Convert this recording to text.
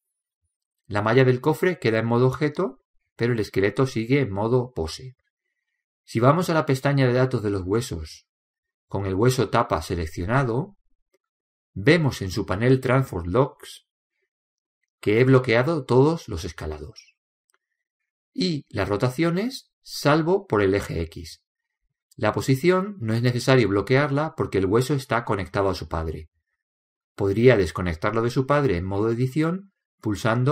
La malla del cofre queda en modo objeto, pero el esqueleto sigue en modo pose. Si vamos a la pestaña de datos de los huesos, con el hueso tapa seleccionado, vemos en su panel Transform Logs que he bloqueado todos los escalados. Y las rotaciones, salvo por el eje X. La posición no es necesario bloquearla porque el hueso está conectado a su padre. Podría desconectarlo de su padre en modo edición pulsando